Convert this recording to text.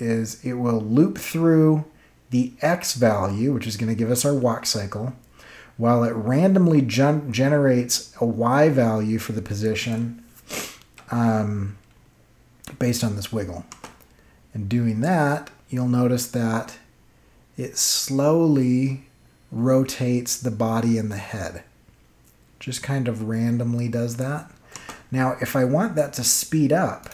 is it will loop through the X value, which is going to give us our walk cycle, while it randomly generates a Y value for the position based on this wiggle. And doing that, you'll notice that it slowly rotates the body and the head. Just kind of randomly does that. Now, if I want that to speed up,